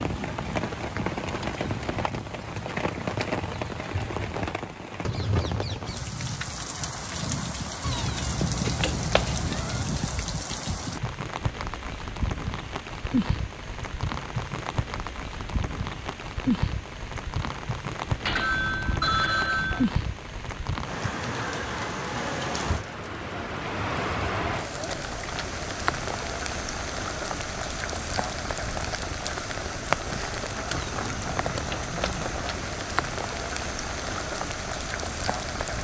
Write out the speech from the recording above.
(no speech)